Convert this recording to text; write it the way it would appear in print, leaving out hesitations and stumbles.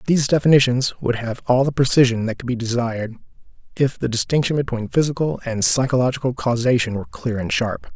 These definitions would have all the precision that could be desired if the distinction between physical and psychological causation were clear and sharp.